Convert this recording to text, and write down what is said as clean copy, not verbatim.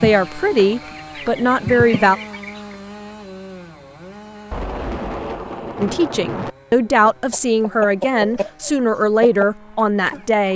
They are pretty, but not very valuable. Teaching. No doubt of seeing her again sooner or later on that day.